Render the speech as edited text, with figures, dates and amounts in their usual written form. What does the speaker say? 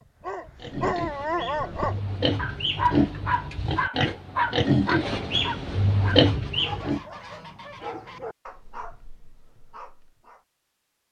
(no speech)